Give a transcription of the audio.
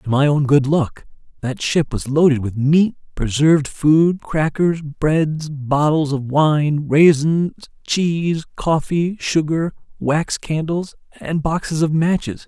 To my own good luck, that ship was loaded with meat, preserved food, crackers, breads, bottles of wine, raisins, cheese, coffee, sugar, wax candles, and boxes of matches.